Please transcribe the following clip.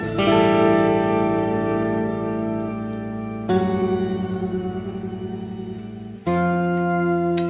(no speech)